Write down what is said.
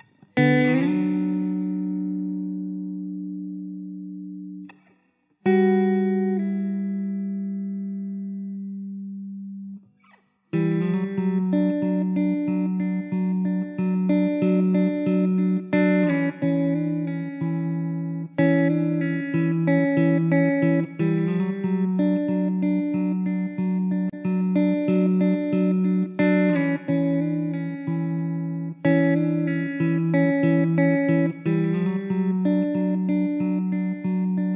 (no speech)